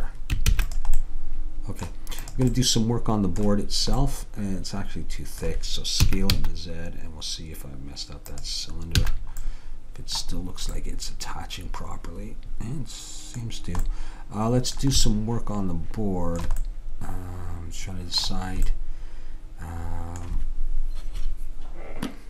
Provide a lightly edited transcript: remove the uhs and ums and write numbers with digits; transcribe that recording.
Okay, I'm going to do some work on the board itself, and it's actually too thick, so scaling the Z, and we'll see if I've messed up that cylinder. If it still looks like it's attaching properly, and it seems to. Let's do some work on the board. I'm trying to decide.